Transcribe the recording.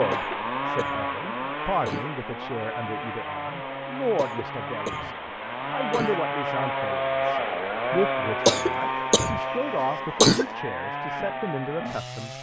said Ellen, pausing with a chair under either arm. "Lord, Mr. Bellingson, I wonder what Miss Anthea will say." With which remark, he strode off with the 2 chairs to set them in their accustomed